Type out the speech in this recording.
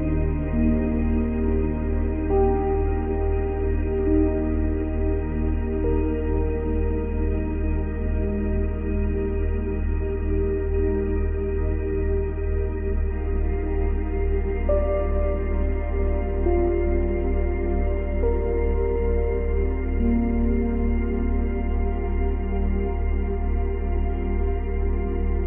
(no speech)